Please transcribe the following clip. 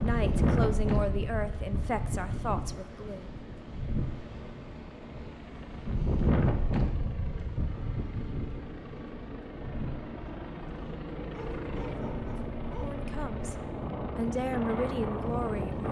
Night closing o'er the earth infects our thoughts with gloom. Morn comes, and ere meridian glory